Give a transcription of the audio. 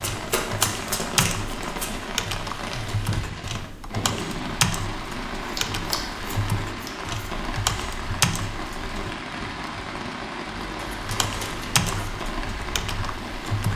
(no speech)